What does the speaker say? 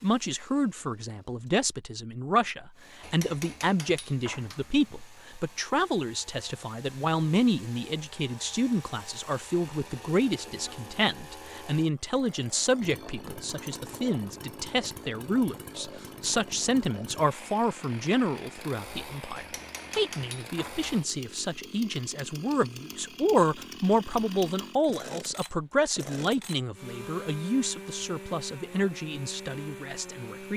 Much is heard, for example, of despotism in Russia and of the abject condition of the people, but travelers testify that while many in the educated student classes are filled with the greatest discontent, and the intelligent subject peoples, such as the Finns, detest their rulers, such sentiments are far from general throughout the empire, heightening the efficiency of such agents as were of use, or, more probable than all else, a progressive lightening of labor, a use of the surplus of energy in study, rest, and recreation.